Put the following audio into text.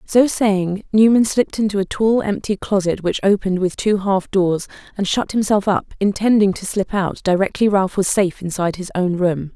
So saying, Newman slipped into a tall, empty closet which opened with 2 half doors and shut himself up, intending to slip out directly Ralph was safe inside his own room.